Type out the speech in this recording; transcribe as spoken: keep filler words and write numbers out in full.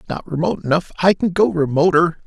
Not remote enough. I can go remoter.